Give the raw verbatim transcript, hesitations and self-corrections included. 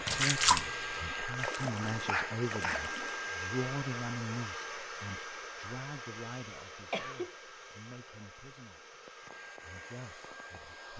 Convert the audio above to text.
Carefully, and casting the matches over them, draw the running noose, and drag the rider off his horse and make him prisoner. And thus, with the